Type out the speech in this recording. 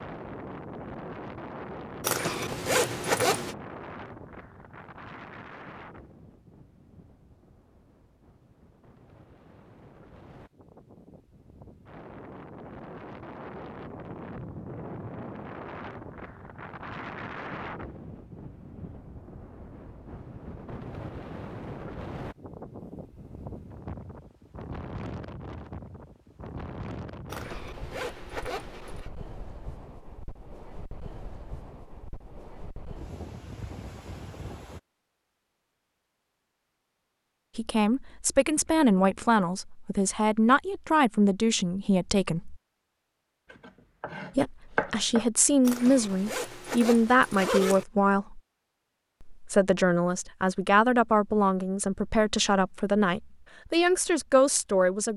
He came, spick and span in white flannels, with his head not yet dried from the douching he had taken. Yet, as she had seen misery, even that might be worthwhile, said the journalist, as we gathered up our belongings and prepared to shut up for the night. The youngster's ghost story was a